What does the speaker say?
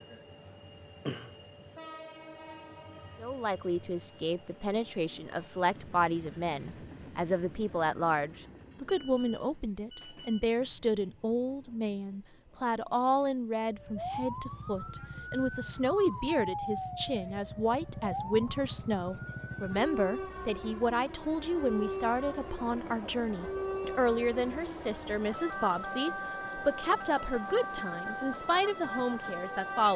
So likely to escape the penetration of select bodies of men, as of the people at large. The good woman opened it, and there stood an old man, clad all in red from head to foot, and with a snowy beard at his chin as white as winter snow. "Remember," said he, "what I told you when we started upon our journey." Earlier than her sister, Mrs. Bobbsey, but kept up her good times in spite of the home cares that followed.